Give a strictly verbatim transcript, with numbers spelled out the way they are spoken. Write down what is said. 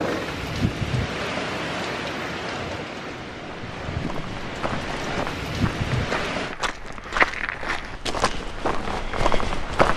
(no speech)